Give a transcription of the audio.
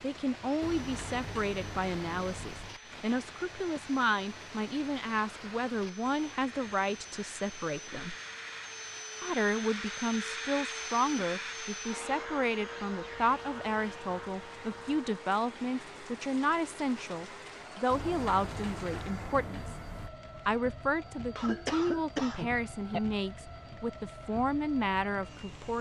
they can only be separated by analysis, and a scrupulous mind might even ask whether one has the right to separate them. Matter would become still stronger if we separated from the thought of Aristotle a few developments which are not essential, though he allowed them great importance. I refer to the continual comparison he makes with the form and matter of corporeal